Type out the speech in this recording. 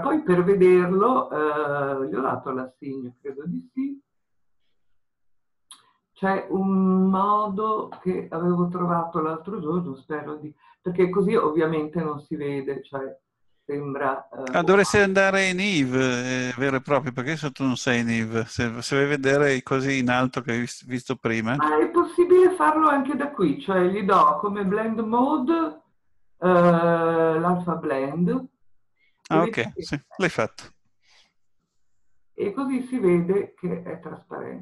Poi per vederlo, gli ho dato l'assegno, credo di sì. C'è un modo che avevo trovato l'altro giorno, spero di... perché così ovviamente non si vede, cioè sembra... dovresti andare in IV, vero e proprio, perché sotto non sei in IV. Se vuoi vedere così in alto che hai visto prima. Ma è possibile farlo anche da qui, cioè gli do come blend mode l'alpha blend. Ah, ok, sì, l'hai fatto. E così si vede che è trasparente.